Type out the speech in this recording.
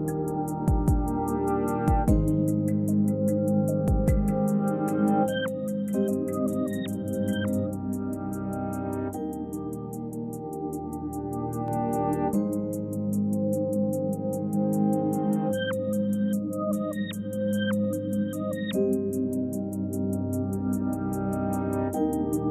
(no speech)